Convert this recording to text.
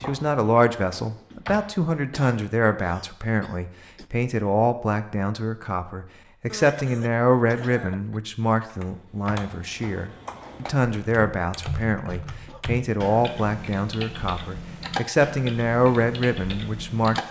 She was not a large vessel, about 200 tons or thereabouts apparently, painted all black down to her copper, excepting a narrow red ribbon which marked the line of her sheer. Tons or thereabouts apparently, painted all black down to her copper, excepting a narrow red ribbon which marked